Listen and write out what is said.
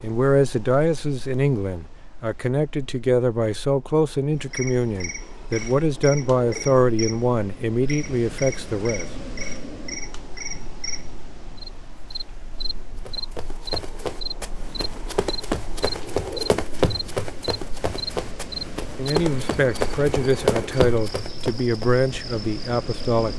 And whereas the dioceses in England are connected together by so close an intercommunion that what is done by authority in one immediately affects the rest. In any respect, prejudice are titled to be a branch of the apostolic